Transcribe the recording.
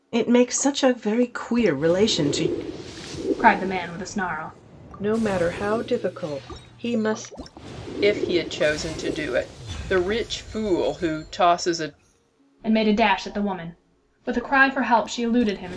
It makes such a very queer relation to... cried the man with a snarl. No matter how difficult, he must... If he had chosen to do it. The rich fool who tosses a... and made a dash at the woman. With a cry for help she eluded him